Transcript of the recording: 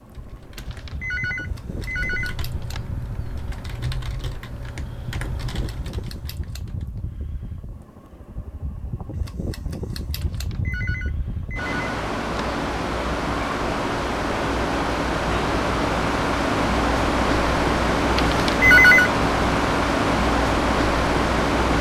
(no speech)